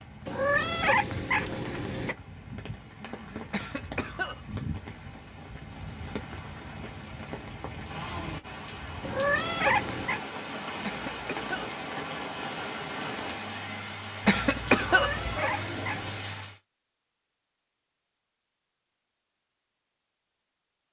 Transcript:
(no speech)